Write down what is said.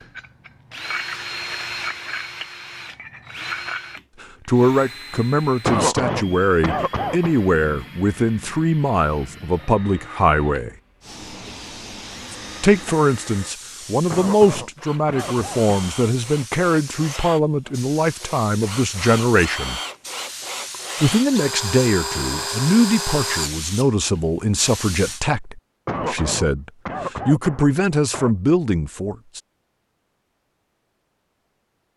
To erect commemorative statuary anywhere within 3 miles of a public highway. Take, for instance, one of the most dramatic reforms that has been carried through Parliament in the lifetime of this generation. Within the next day or two, a new departure was noticeable in suffragette tactics. She said, "You could prevent us from building forts.